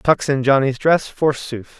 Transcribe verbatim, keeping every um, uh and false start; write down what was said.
Tucks in Johnny's dress, forsooth.